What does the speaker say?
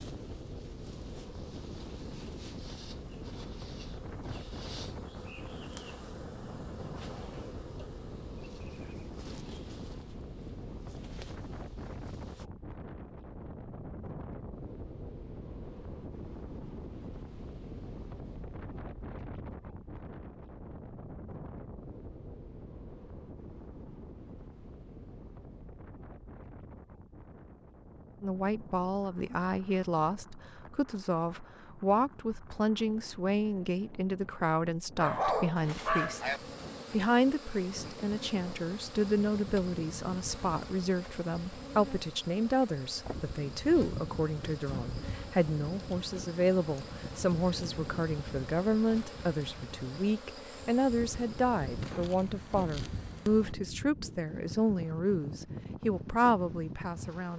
The white ball of the eye he had lost, Kutuzov walked with plunging, swaying gait into the crowd and stopped behind the priest. Behind the priest and the chanter stood the notabilities on a spot reserved for them. Alpátych named others, but they too, according to Dron, had no horses available. Some horses were carting for the government, others were too weak, and others had died for want of fodder. He moved his troops there is only a ruse. He will probably pass around